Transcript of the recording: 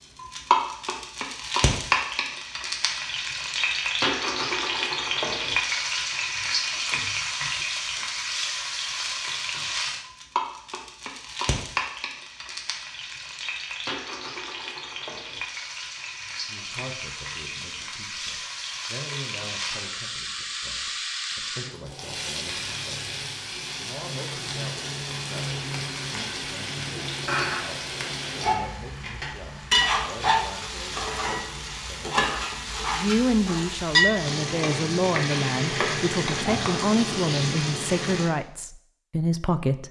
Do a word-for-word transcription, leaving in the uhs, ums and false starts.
Concept of it makes a pizza. Then we now cut a company to start. A trick like that. So now I'm making it out. You and we shall learn that there is a law in the land which will protect an honest woman in his sacred rights. In his pocket.